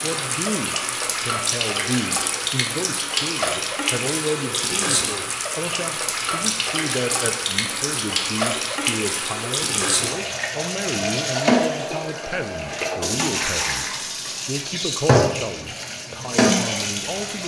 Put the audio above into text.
For B, Rafael B, in those cases have already been I want to ask, is it true that at Easter the Jews kill a child in the church? Or Mary and you will become a peasant, a real peasant? We'll keep a call, shall we? High harmony all together.